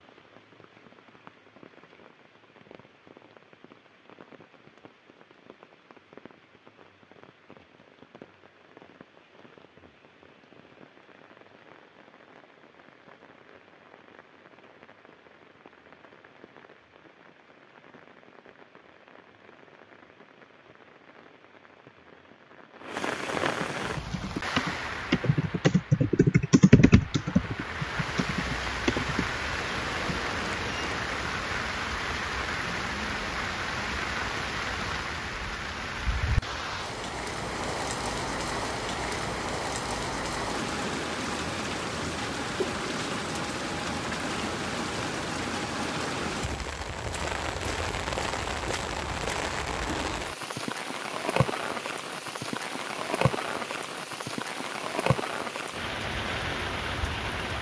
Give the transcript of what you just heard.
(no speech)